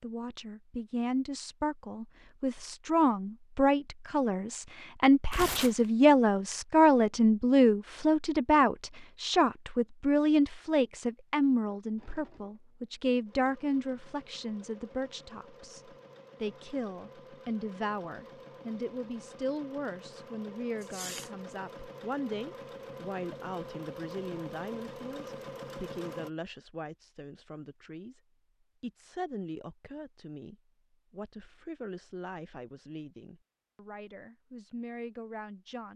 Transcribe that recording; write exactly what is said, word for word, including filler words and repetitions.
The water began to sparkle with strong, bright colors, and patches of yellow, scarlet, and blue floated about, shot with brilliant flakes of emerald and purple, which gave darkened reflections of the birch tops. They kill and devour, and it will be still worse when the rear guard comes up. One day, while out in the Brazilian diamond fields, picking the luscious white stones from the trees, it suddenly occurred to me what a frivolous life I was leading. A writer whose merry-go-round jaunt